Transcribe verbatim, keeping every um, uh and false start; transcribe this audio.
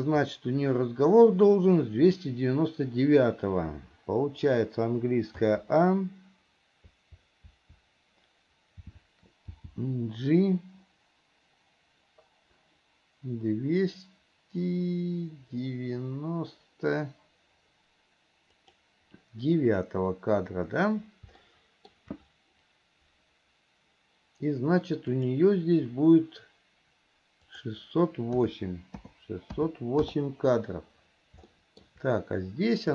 Значит, у нее разговор должен с двести девяносто девятого. Получается английская А, G, двести девяносто девятого кадра, да? И значит, у нее здесь будет шестьсот восемь. шестьсот восемь кадров. Так, а здесь